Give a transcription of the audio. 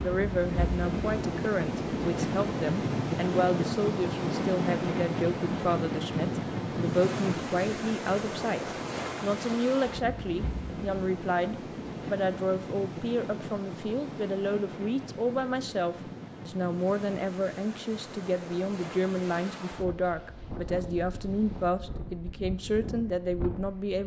The river had now quite a current, which helped them, and while the soldiers were still having their joke with Father De Smet, the boat moved quietly out of sight. "Not a mule exactly," Jan replied, "but I drove old Pier up from the field with a load of wheat all by myself." He was now more than ever anxious to get beyond the German lines before dark, but as the afternoon passed it became certain that they would not be able